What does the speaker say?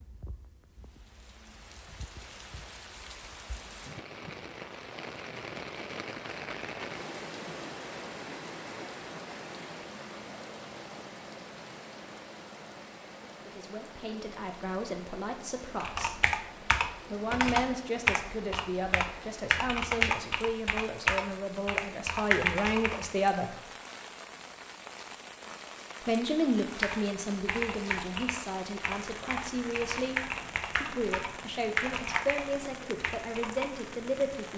With his well-painted eyebrows and polite surprise. The one man's just as good as the other, just as handsome, as agreeable, as honourable, and as high in rank as the other. Benjamin looked at me in some bewilderment on his side and answered quite seriously. It would. I showed him as firmly as I could that I resented the liberty